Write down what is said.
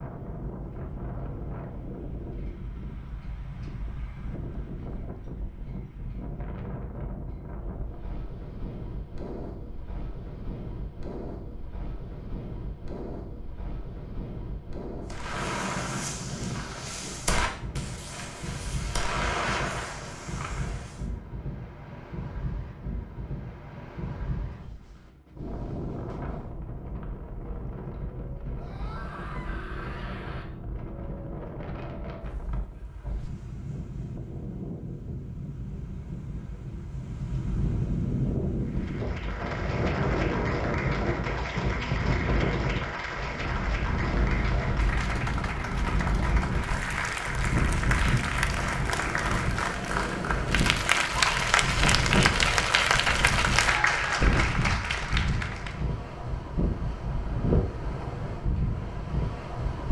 (no speech)